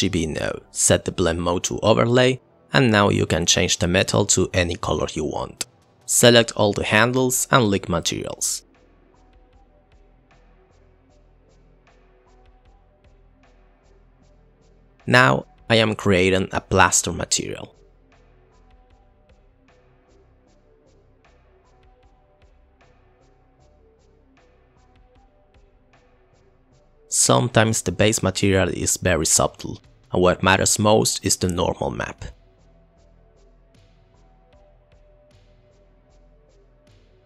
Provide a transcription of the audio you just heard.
RGB node. Set the blend mode to overlay, and now you can change the metal to any color you want. Select all the handles and link materials. Now I am creating a plaster material. Sometimes the base material is very subtle, and what matters most is the normal map.